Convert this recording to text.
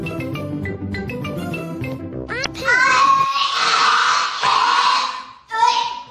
(no speech)